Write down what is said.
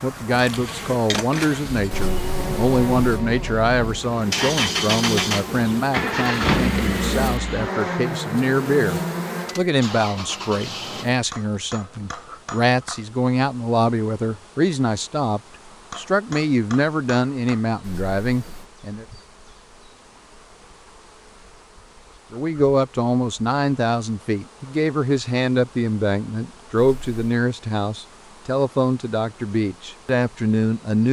what the guidebooks call wonders of nature. The only wonder of nature I ever saw in Schoenstrom was my friend Mac trying to take him soused after a case of near beer. Look at him bowing straight, asking her something. Rats, he's going out in the lobby with her. Reason I stopped, struck me you've never done any mountain driving, and we go up to almost 9,000 feet. He gave her his hand up the embankment, drove to the nearest house, telephoned to Dr. Beach. That afternoon, a new